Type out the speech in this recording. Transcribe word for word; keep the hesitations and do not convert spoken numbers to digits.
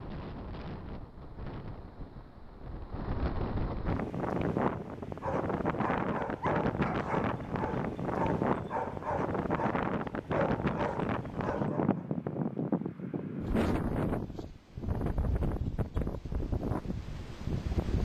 (no speech)